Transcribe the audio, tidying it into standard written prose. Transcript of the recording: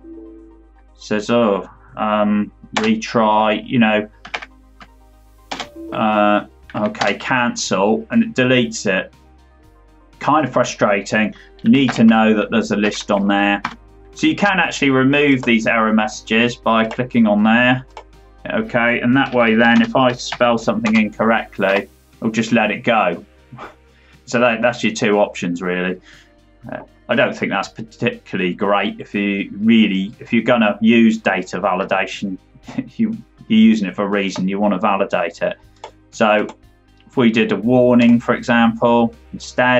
says, oh, retry, you know, okay, cancel, and it deletes it. Kind of frustrating. You need to know that there's a list on there. So you can actually remove these error messages by clicking on there. Okay, and that way then if I spell something incorrectly, it'll just let it go. So that's your two options really. I don't think that's particularly great if you're going to use data validation, you're using it for a reason, you want to validate it. So if we did a warning, for example, instead,